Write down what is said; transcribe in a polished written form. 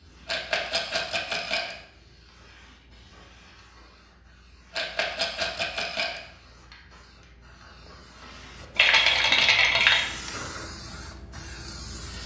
(no speech)